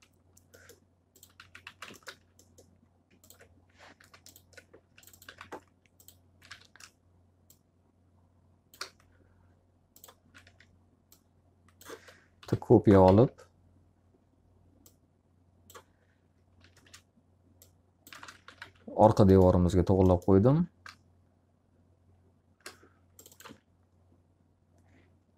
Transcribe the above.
Kopiya olib orqa devorimizga to'g'rilab qo'ydim.